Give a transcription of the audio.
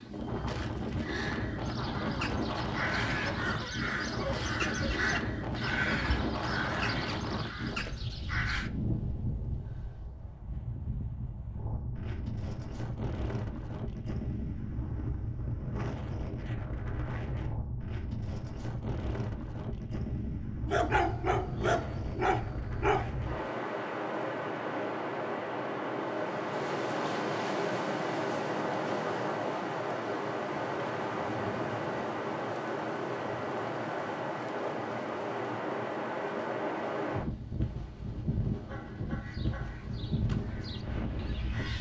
(no speech)